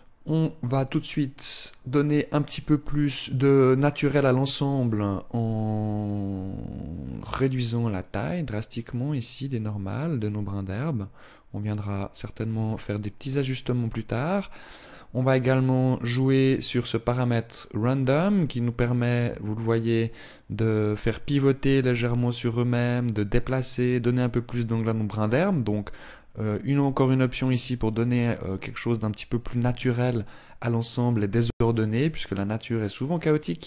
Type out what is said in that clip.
On va tout de suite donner un petit peu plus de naturel à l'ensemble en réduisant la taille drastiquement ici des normales de nos brins d'herbe. On viendra certainement faire des petits ajustements plus tard. On va également jouer sur ce paramètre random qui nous permet, vous le voyez, de faire pivoter légèrement sur eux-mêmes, de déplacer, donner un peu plus d'angle à nos brins d'herbe. Donc encore une option ici pour donner quelque chose d'un petit peu plus naturel à l'ensemble et désordonné, puisque la nature est souvent chaotique.